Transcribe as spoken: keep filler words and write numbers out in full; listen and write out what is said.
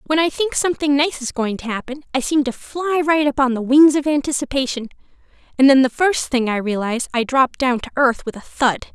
When I think something nice is going to happen, I seem to fly right up on the wings of anticipation. And then the first thing I realize, I drop down to earth with a thud.